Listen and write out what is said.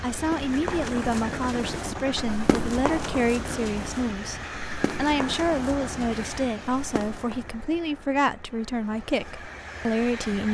I saw immediately by my father's expression that the letter carried serious news, and I am sure Louis noticed it also, for he completely forgot to return my kick. Hilarity